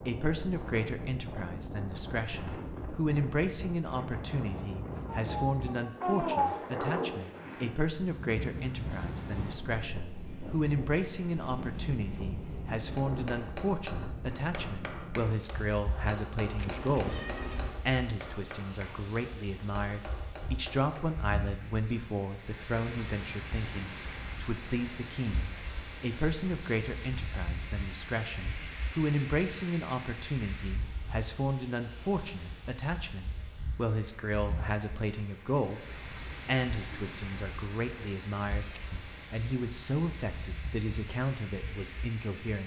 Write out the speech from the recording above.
A person of greater enterprise than discretion, who in embracing an opportunity has formed an unfortunate attachment. A person of greater enterprise than discretion, who in embracing an opportunity has formed an unfortunate attachment. Well, his grill has a plating of gold, and his twistings are greatly admired. Each dropped one eyelid when before the throne he ventured thinking 'twould please the king. A person of greater enterprise than discretion, who in embracing an opportunity has formed an unfortunate attachment. Well, his grill has a plating of gold, and his twistings are greatly admired, and he was so affected that his account of it was incoherent.